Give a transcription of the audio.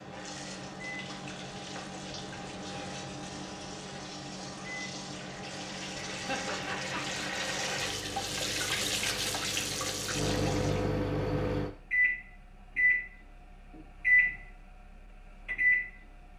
(no speech)